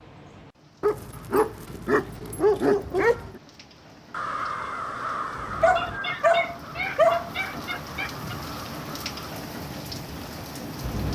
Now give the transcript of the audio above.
(no speech)